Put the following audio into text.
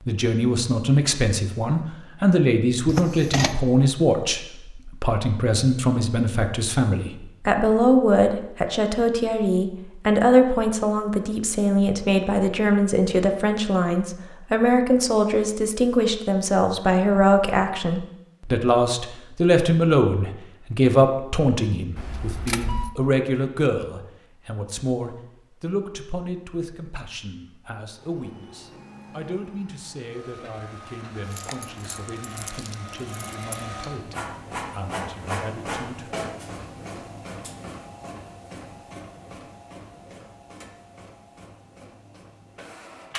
The journey was not an expensive one, and the ladies would not let him pawn his watch, a parting present from his benefactor's family. At Belleau Wood, at Chateau Thierry, and other points along the deep salient made by the Germans into the French lines, American soldiers distinguished themselves by heroic action. At last, they left him alone and gave up taunting him with being a regular girl, and what's more, they looked upon it with compassion as a weakness. I don't mean to say that I became then conscious of any impending change in my mentality and my attitude.